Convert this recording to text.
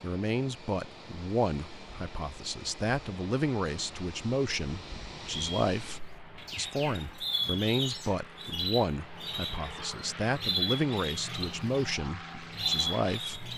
There remains but one hypothesis, that of a living race to which motion, which is life, is foreign. There remains but one hypothesis, that of a living race to which motion, which is life,